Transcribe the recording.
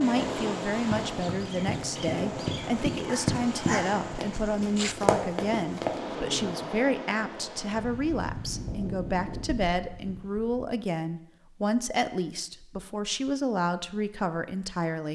might feel very much better the next day and think it was time to get up and put on the new frock again, but she was very apt to have a relapse and go back to bed and gruel again once at least before she was allowed to recover entirely.